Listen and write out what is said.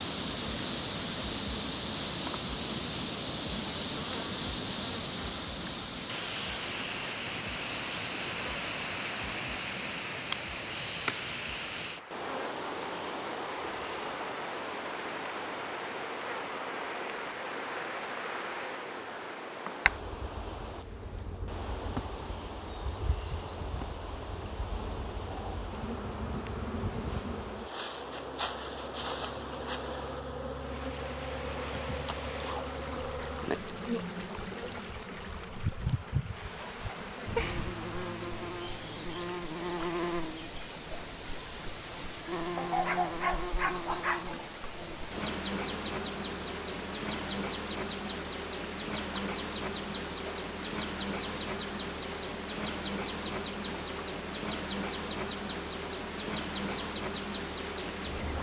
(no speech)